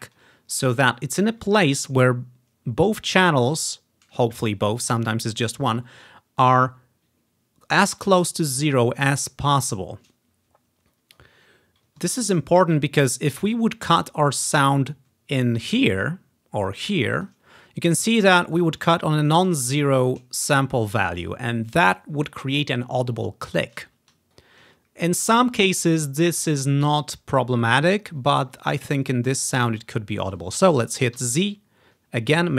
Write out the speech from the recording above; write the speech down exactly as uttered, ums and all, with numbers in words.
back so that it's in a place where both channels, hopefully both, sometimes it's just one, are as close to zero as possible. This is important because if we would cut our sound in here or here, you can see that we would cut on a non-zero sample value, and that would create an audible click. In some cases, this is not problematic, but I think in this sound it could be audible. So let's hit Z again,